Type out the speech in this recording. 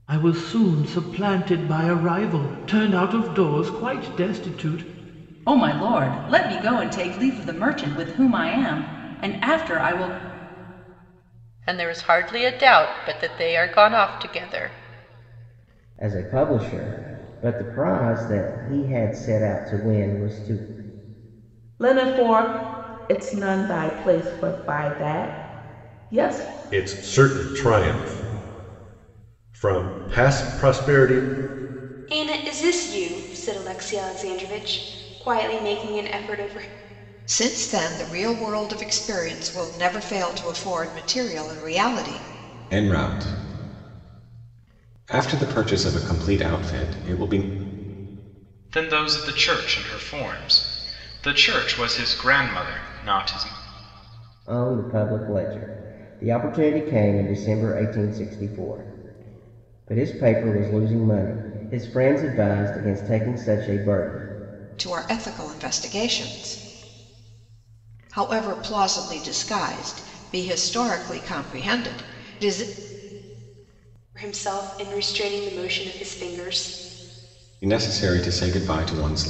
I was soon supplanted by a rival, turned out of doors quite destitute. Oh, my lord, let me go and take leave of the merchant with whom I am, and after I will... And there is hardly a doubt but that they are gone off together. As a publisher, but the prize that he had set out to win was to... Lennefor, it's none thy place but by that. Yes? It's certain triumph. From past prosperity... Anna, is this you? Said Alexei Alexandrovich, quietly making an effort over... Since then, the real world of experience will never fail to afford material and reality. En route. After the purchase of a complete outfit, it will be... Then those of the church and her forms. The church was his grandmother, not his... On the public ledger. The opportunity came in December 1864. But his paper was losing money. His friends advised against taking such a burden. To our ethical investigations. However plausibly disguised, be historically comprehended, it is... himself in restraining the motion of his fingers. Necessary to say goodbye to one's